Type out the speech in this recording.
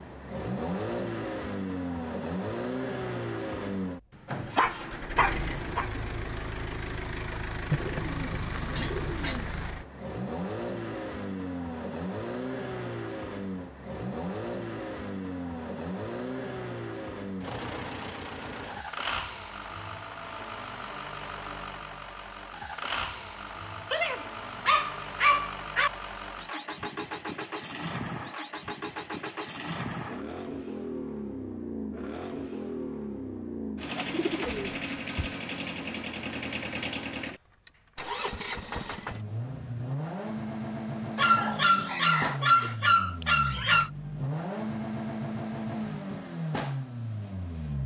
(no speech)